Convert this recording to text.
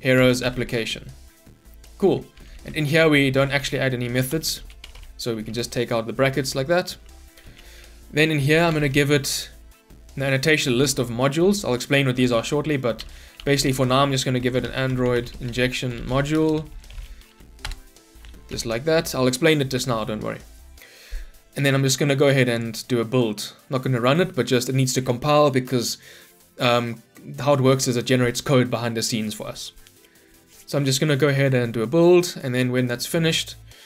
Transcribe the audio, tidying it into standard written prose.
Heroes application. Cool. And in here we don't actually add any methods, so we can just take out the brackets like that. Then in here I'm going to give it an annotation list of modules. I'll explain what these are shortly, but basically for now I'm just going to give it an Android injection module. Just like that. I'll explain it just now, don't worry. And then I'm just going to go ahead and do a build. Not going to run it, but just it needs to compile because how it works is it generates code behind the scenes for us. So I'm just going to go ahead and do a build, and then when that's finished,